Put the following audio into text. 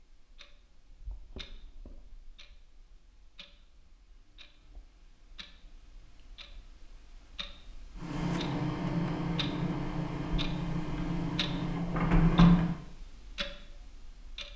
(no speech)